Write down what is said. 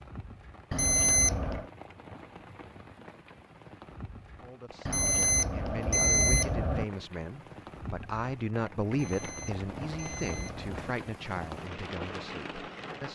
Of Saladin and many other wicked and famous men, but I do not believe it is an easy thing to frighten a child into going to sleep.